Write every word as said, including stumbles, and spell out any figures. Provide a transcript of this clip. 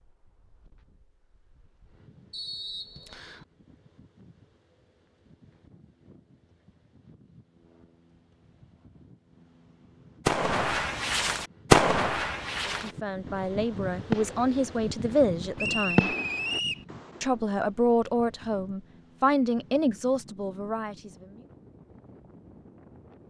Confirmed by a labourer who was on his way to the village at the time. Trouble her abroad or at home, finding inexhaustible varieties of amusement.